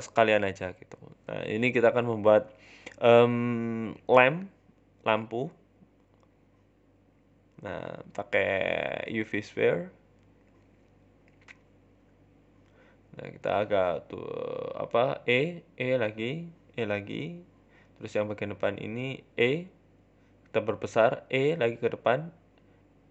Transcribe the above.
sekalian aja gitu. Nah, ini kita akan membuat lampu. Nah, pakai UV sphere. Nah, kita agak tuh E lagi. Terus yang bagian depan ini E. Kita berbesar E lagi ke depan.